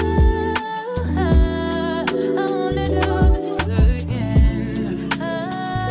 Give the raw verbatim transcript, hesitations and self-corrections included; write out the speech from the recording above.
(no speech)